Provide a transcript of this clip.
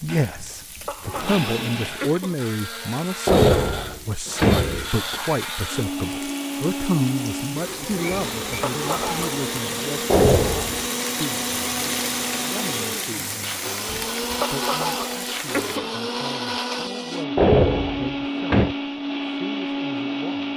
Yes, the crumble in this ordinary monosyllable was slight but quite perceptible. Her tone was much too loud for her not to be looking at